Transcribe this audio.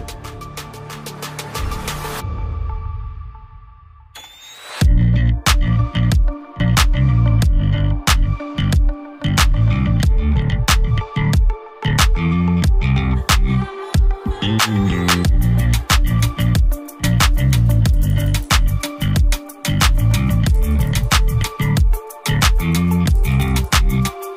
(no speech)